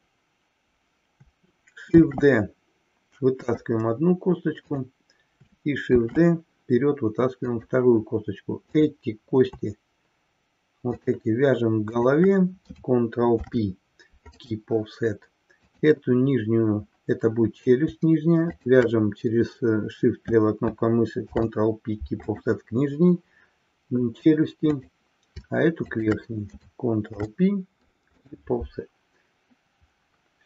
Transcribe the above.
Shift-D вытаскиваем одну косточку и Shift-D вперед вытаскиваем вторую косточку. Эти кости, вот эти, вяжем к голове, Ctrl-P, Keep Offset. Эту нижнюю, это будет челюсть нижняя, вяжем через Shift, левая кнопка мыши, Ctrl-P, Keep Offset к нижней челюсти, а эту к верхней, Ctrl-P, Keep Offset.